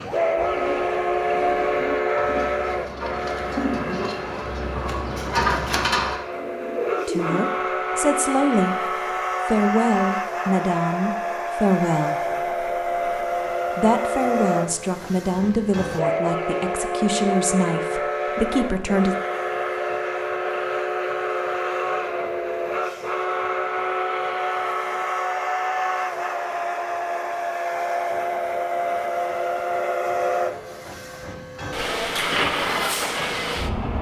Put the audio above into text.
Tulip said slowly, "Farewell, Madame, farewell." That farewell struck Madame de Villefort like the executioner's knife. The keeper turned his